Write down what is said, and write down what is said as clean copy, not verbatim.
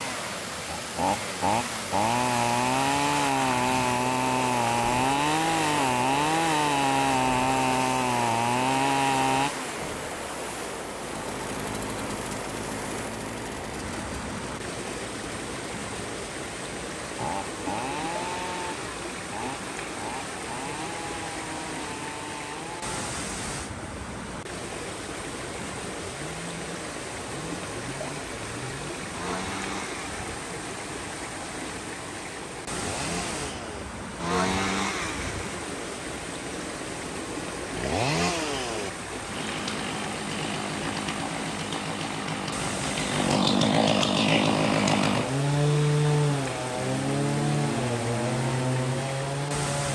(no speech)